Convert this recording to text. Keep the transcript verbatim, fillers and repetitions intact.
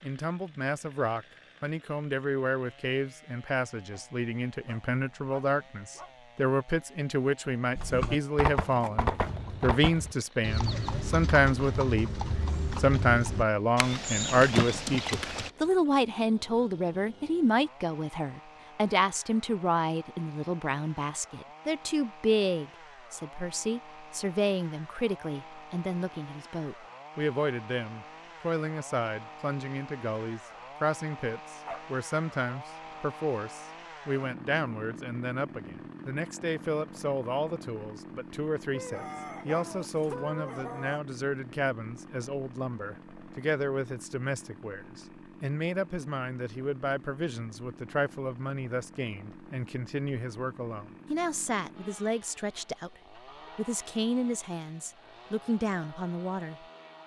Entumbled mass of rock, honeycombed everywhere with caves and passages leading into impenetrable darkness. There were pits into which we might so easily have fallen, ravines to span, sometimes with a leap, sometimes by a long and arduous detour. The little white hen told the river that he might go with her, and asked him to ride in the little brown basket. "They're too big," said Percy, surveying them critically and then looking at his boat. We avoided them, toiling aside, plunging into gullies, crossing pits, where sometimes, perforce, we went downwards and then up again. The next day Philip sold all the tools, but two or three sets. He also sold one of the now deserted cabins as old lumber, together with its domestic wares, and made up his mind that he would buy provisions with the trifle of money thus gained, and continue his work alone. He now sat with his legs stretched out, with his cane in his hands, looking down upon the water.